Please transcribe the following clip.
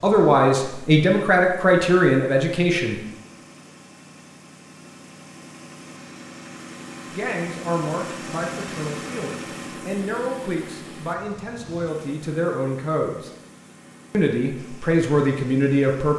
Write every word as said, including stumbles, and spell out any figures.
Otherwise, a democratic criterion of education. Gangs are marked by fraternal feeling, and narrow cliques by intense loyalty to their own codes. Unity, praiseworthy community of purpose.